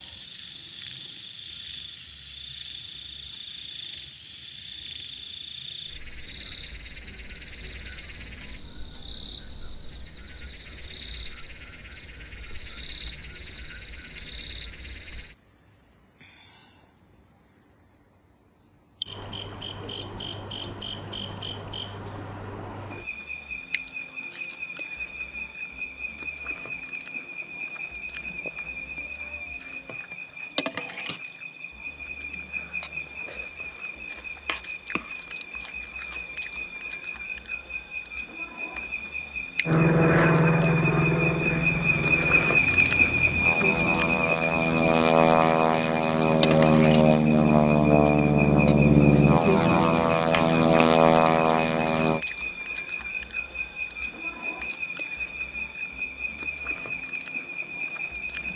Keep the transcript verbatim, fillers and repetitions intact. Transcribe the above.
(no speech)